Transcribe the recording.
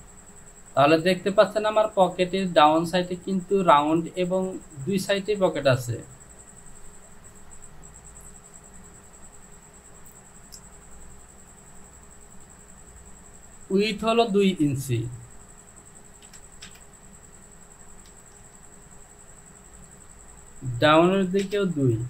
তাহলে দেখতে পাচ্ছেন আমার পকেটের ডাউন সাইডে কিন্তু রাউন্ড এবং দুই সাইডে পকেট আছে। উইথ হলো 2 ইঞ্চি। ডাউনের দিকেও 2।